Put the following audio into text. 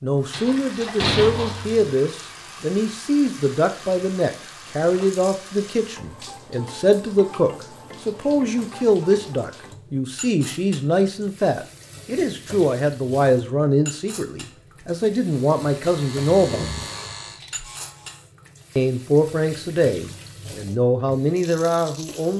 No sooner did the servant hear this than he seized the duck by the neck, carried it off to the kitchen, and said to the cook, "Suppose you kill this duck. You see she's nice and fat." It is true I had the wires run in secretly, as I didn't want my cousin to know about it. Paying 4 francs a day, and know how many there are who only